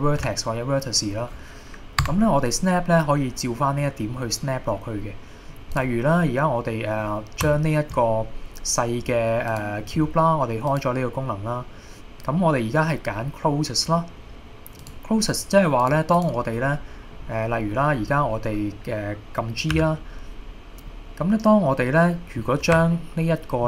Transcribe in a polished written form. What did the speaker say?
vertex 或者 vertex 啦。咁咧我哋 snap 咧可以照翻呢一點去 snap 落去嘅。例如啦，而家我哋將呢一個細嘅cube 啦，我哋開咗呢個功能啦。咁我哋而家係揀 closest 啦 ，closest 即係話咧，當我哋咧例如啦，而家我哋撳 G 啦，咁咧當我哋咧如果將呢一個